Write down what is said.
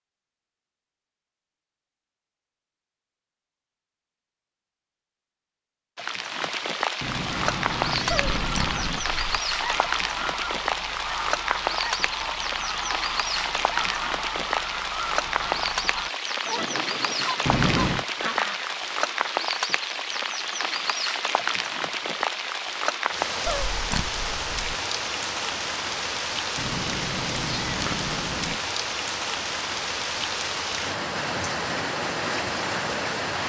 (no speech)